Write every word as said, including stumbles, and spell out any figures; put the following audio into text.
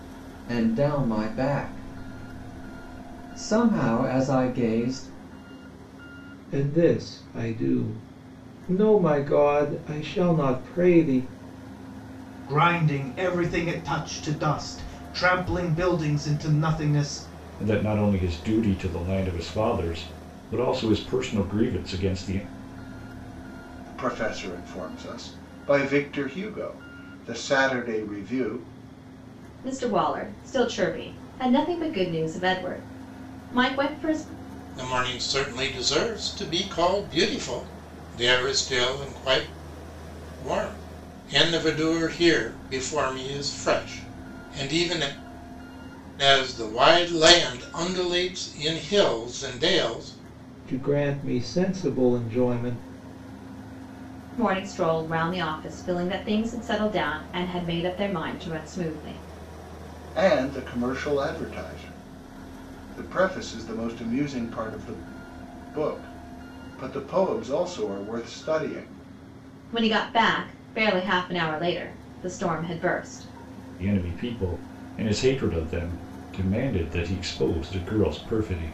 and down my back. Somehow, as I gazed, and this I do, no, my God, I shall not pray thee. Grinding everything it touched to dust, trampling buildings into nothingness. And that not only his duty to the land of his fathers, but also his personal grievance against the... The professor informs us by Victor Hugo, the Saturday Review. Mister Waller, still chirpy, had nothing but good news of Edward. Mike went for his... The morning certainly deserves to be called beautiful. The air is still and quite warm, and the verdure here before me is fresh, and even as the wide land undulates in hills and dales, to grant me sensible enjoyment. Morning strolled round the office, feeling that things had settled down and had made up their mind to run smoothly. And the commercial advertiser. The preface is the most amusing part of the book, but the poems also are worth studying. When he got back, barely half an hour later, the storm had burst. The enemy people, and his hatred of them, demanded that he expose the girl's perfidy.